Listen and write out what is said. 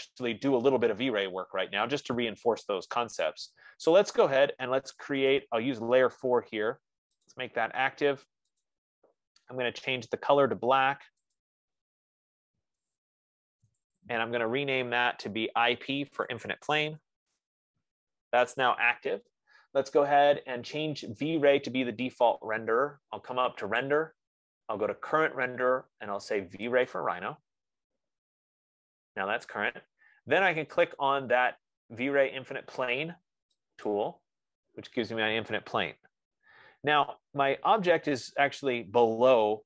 actually do a little bit of V-Ray work right now just to reinforce those concepts. So let's go ahead and let's create, I'll use layer 4 here. Let's make that active. I'm going to change the color to black. And I'm going to rename that to be IP for infinite plane. That's now active. Let's go ahead and change V-Ray to be the default renderer. I'll come up to render. I'll go to current renderer and I'll say V-Ray for Rhino. Now that's current. Then I can click on that V-Ray infinite plane tool, which gives me my infinite plane. Now my object is actually below